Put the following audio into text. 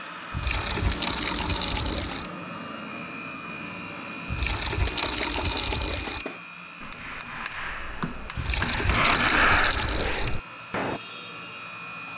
(no speech)